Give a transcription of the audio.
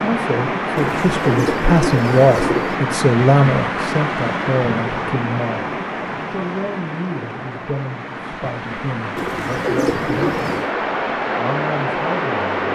Also, so history was passing right with Sir Lanner sent that boy onto King Mark. So Ray knew it was done in spite of him.